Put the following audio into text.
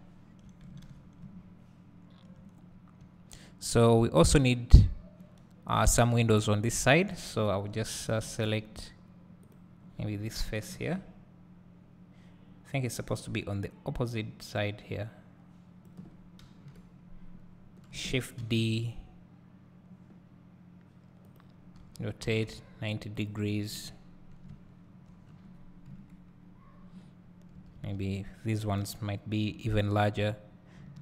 So we also need some windows on this side, so I will just select maybe this face here. I think it's supposed to be on the opposite side here. Shift D, rotate 90 degrees. Maybe these ones might be even larger.